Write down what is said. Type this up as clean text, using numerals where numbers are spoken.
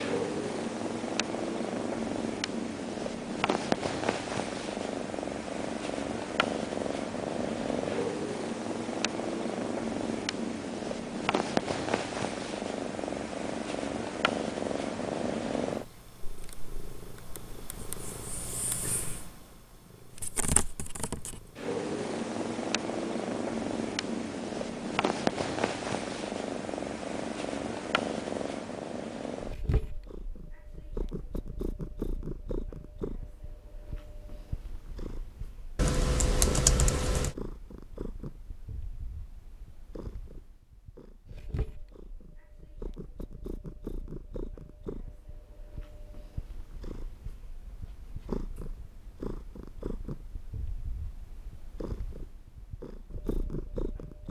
(no speech)